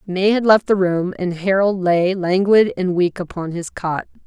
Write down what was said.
May had left the room, and Harold lay languid and weak upon his cot.